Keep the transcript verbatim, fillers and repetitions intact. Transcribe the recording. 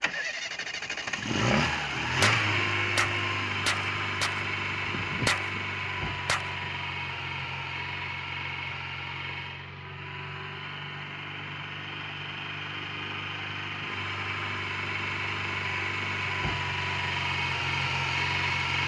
(no speech)